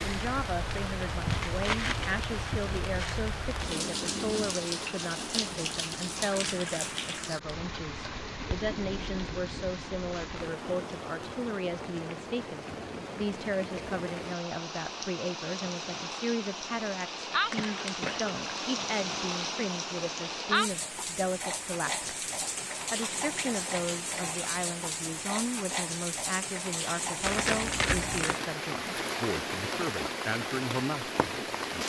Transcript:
In Java 300 miles away, ashes filled the air so thickly that the solar rays could not penetrate them and fell to the depth of several inches. The detonations were so similar to the reports of artillery as to be mistaken. These terraces covered an area of about 3 acres and was like a series of cataracts fused into stone, each edge being fringed with a festoon of delicate stalactites. A description of those of the island of Luzon, which are the most active in the archipelago, is here subjoined. Voice of the survey, answering her master.